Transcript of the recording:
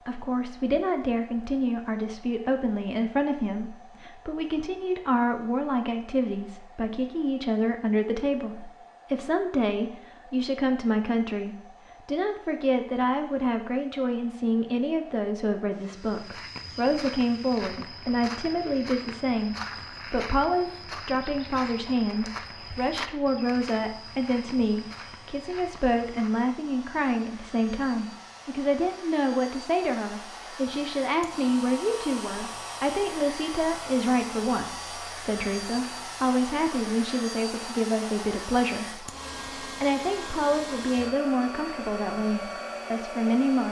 Of course, we did not dare continue our dispute openly in front of him, but we continued our warlike activities by kicking each other under the table. If some day you should come to my country, do not forget that I would have great joy in seeing any of those who have read this book. Rosa came forward, and I timidly did the same, but Paula, dropping father's hand, rushed toward Rosa and then to me, kissing us both and laughing and crying at the same time, because I didn't know what to say to her. If she should ask me where you two were, I think Lucita is right for once, said Teresa, always happy when she was able to give us a bit of pleasure. And I think Paula would be a little more comfortable that way. Thus for many months.